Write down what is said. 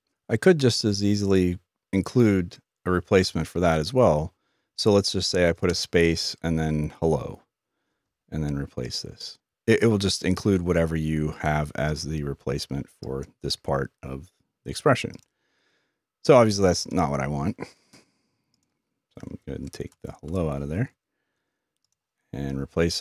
I could just as easily include a replacement for that as well. So let's just say I put a space and then hello, and then replace this. It will just include whatever you have as the replacement for this part of the expression. So obviously that's not what I want. So I'm going to go ahead and take the hello out of there and replace